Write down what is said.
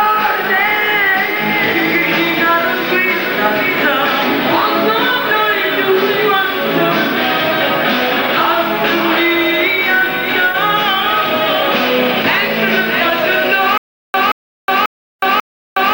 (no speech)